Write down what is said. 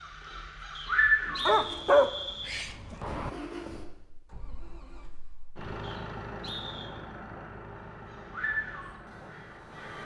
(no speech)